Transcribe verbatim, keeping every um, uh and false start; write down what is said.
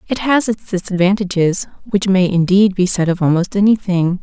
It has its disadvantages, which may indeed be said of almost anything,